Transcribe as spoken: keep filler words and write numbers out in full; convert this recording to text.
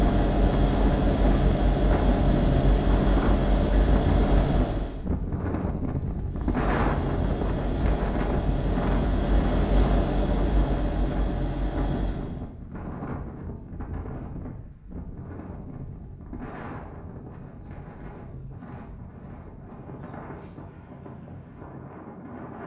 (no speech)